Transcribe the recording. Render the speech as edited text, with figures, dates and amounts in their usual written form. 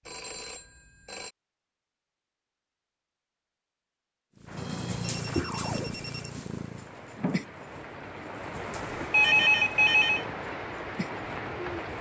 (no speech)